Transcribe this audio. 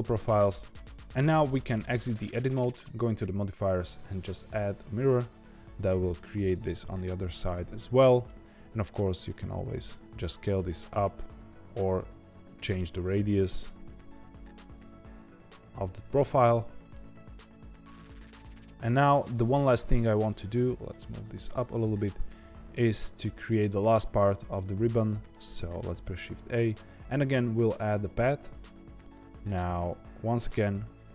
profiles. And now we can exit the edit mode, go into the modifiers and just add a mirror. That will create this on the other side as well. And of course you can always just scale this up or change the radius of the profile. And now the one last thing I want to do, let's move this up a little bit, is to create the last part of the ribbon. So let's press Shift A, and again we'll add the path. Now once again